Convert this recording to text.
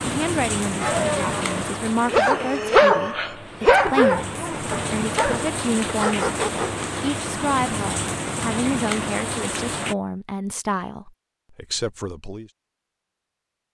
The handwriting on these documents is remarkable for its beauty, its plainness, and its perfect uniform look. Each scribe writes, having his own characteristic form and style. Except for the police.